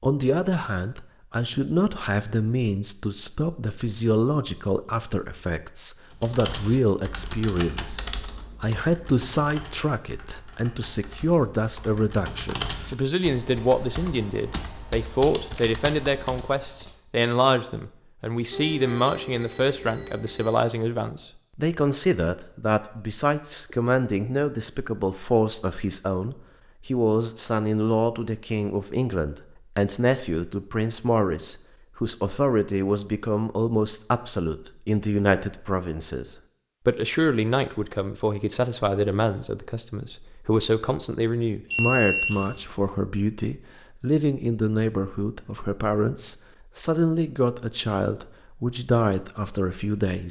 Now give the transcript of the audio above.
On the other hand, I should not have the means to stop the physiological after-effects of that real experience. I had to sidetrack it and to secure thus a reduction. The Brazilians did what this Indian did. They fought, they defended their conquests, they enlarged them, and we see them marching in the first rank of the civilizing advance. They considered that, besides commanding no despicable force of his own, he was son-in-law to the King of England, and nephew to Prince Maurice, whose authority was become almost absolute in the United Provinces. But assuredly night would come before he could satisfy the demands of the customers, who were so constantly renewed. Admired much for her beauty, living in the neighborhood of her parents, suddenly got a child, which died after a few days.